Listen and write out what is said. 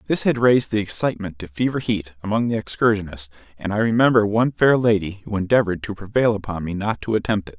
This had raised the excitement to fever heat among the excursionists, and I remember one fair lady who endeavored to prevail upon me not to attempt it.